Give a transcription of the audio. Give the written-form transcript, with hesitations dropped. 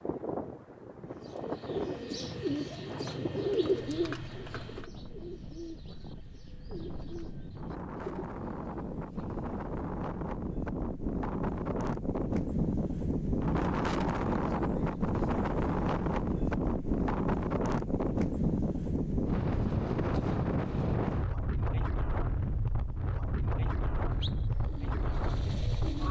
(no speech)